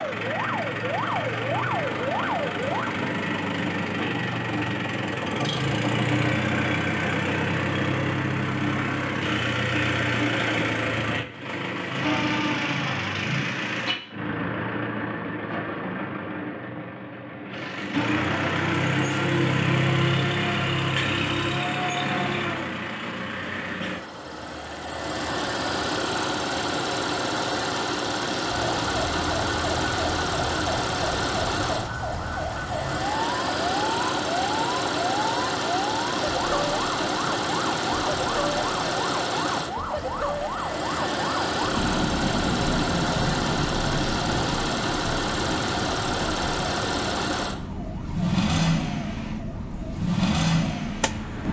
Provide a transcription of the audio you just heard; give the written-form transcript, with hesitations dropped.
(no speech)